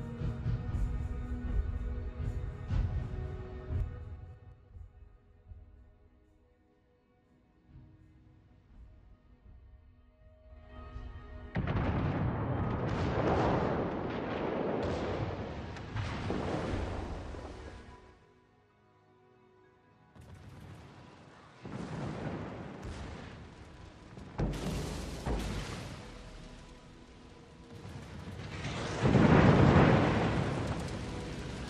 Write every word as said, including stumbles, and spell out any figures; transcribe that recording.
(no speech)